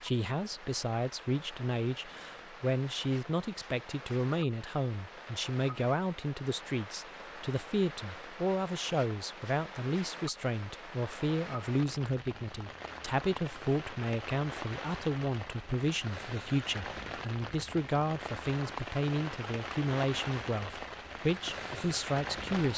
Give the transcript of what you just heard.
She has, besides, reached an age when she is not expected to remain at home, and she may go out into the streets, to the theatre, or other shows, without the least restraint, or fear of losing her dignity. This habit of thought may account for the utter want of provision for the future, and the disregard for things pertaining to the accumulation of wealth, which often strikes curiously